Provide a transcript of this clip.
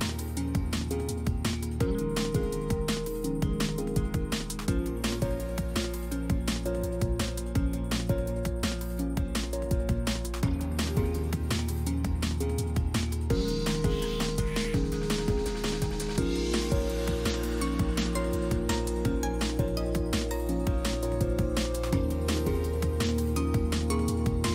(no speech)